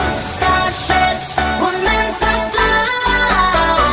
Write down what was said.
(no speech)